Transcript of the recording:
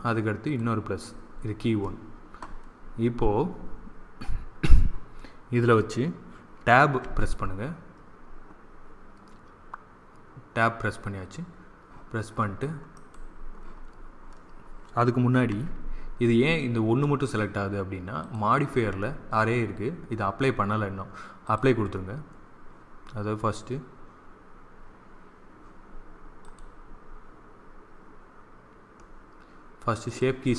அதுக்கடுத்து இன்னொரு ப்ளஸ், இது கீ 1. இப்போது இதில் வச்சு டேப் ப்ரெஸ் பண்ணுங்கள். டேப் ப்ரெஸ் பண்ணியாச்சு. ப்ரெஸ் பண்ணிட்டு அதுக்கு முன்னாடி இது ஏன் இந்த 1 மட்டும் செலக்ட் ஆகுது அப்படின்னா, மாடிஃபையரில் அரே இருக்குது, இது அப்ளை பண்ணலை இன்னும். அப்ளை கொடுத்துருங்க. அதாவது ஃபஸ்ட்டு ஷேப் கீ